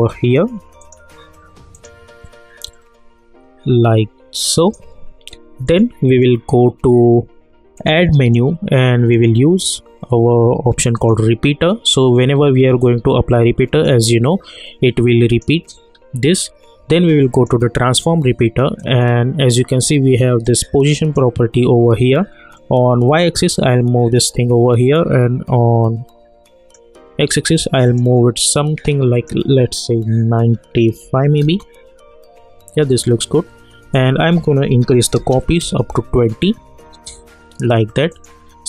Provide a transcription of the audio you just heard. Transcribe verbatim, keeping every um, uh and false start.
over here like so. Then we will go to add menu and we will use our option called repeater. So whenever we are going to apply repeater, as you know, it will repeat this. Then we will go to the transform repeater, and as you can see we have this position property over here. On y-axis I'll move this thing over here, and on x-axis I'll move it something like, let's say ninety-five maybe. Yeah, this looks good. And I'm gonna increase the copies up to twenty like that.